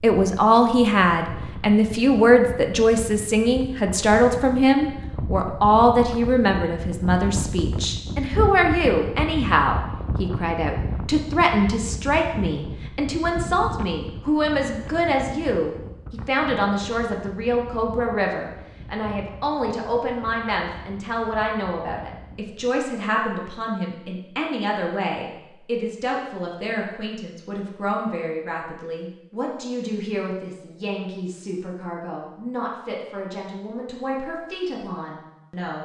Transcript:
It was all he had, and the few words that Joyce's singing had startled from him were all that he remembered of his mother's speech. "And who are you, anyhow," he cried out, "to threaten to strike me, and to insult me, who am as good as you? He found it on the shores of the Rio Cobra River, and I have only to open my mouth and tell what I know about it." If Joyce had happened upon him in any other way, it is doubtful if their acquaintance would have grown very rapidly. "What do you do here with this Yankee supercargo? Not fit for a gentlewoman to wipe her feet upon." "No,